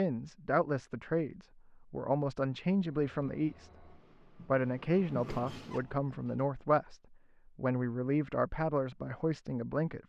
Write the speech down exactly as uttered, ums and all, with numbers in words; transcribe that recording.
winds, doubtless the trades, were almost unchangeably from the east, but an occasional puff would come from the northwest, when we relieved our paddlers by hoisting a blanket